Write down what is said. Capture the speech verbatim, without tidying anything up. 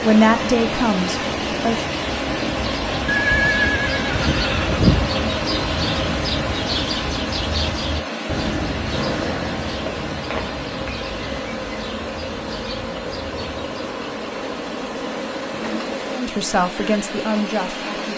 When that day comes, of herself against the unjust